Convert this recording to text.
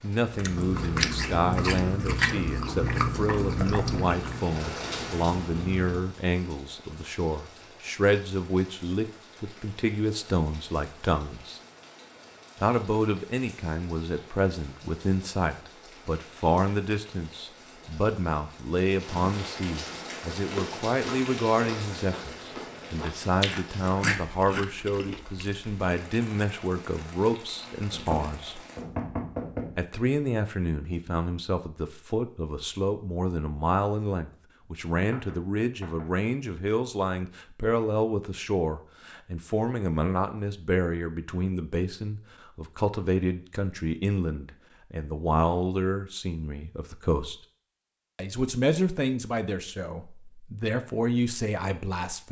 Nothing moved in sky, land, or sea except a frill of milk-white foam along the nearer angles of the shore, shreds of which licked the contiguous stones like tongues. Not a boat of any kind was at present within sight, but far in the distance Budmouth lay upon the sea, as it were quietly regarding his efforts, and beside the town the harbour showed its position by a dim meshwork of ropes and spars. At 3 in the afternoon he found himself at the foot of a slope more than a mile in length, which ran to the ridge of a range of hills lying parallel with the shore, and forming a monotonous barrier between the basin of cultivated country inland and the wilder scenery of the coast. Which measure things by their show, therefore you say I blaspheme.